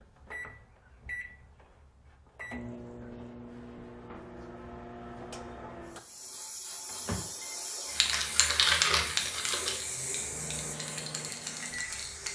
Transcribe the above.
(no speech)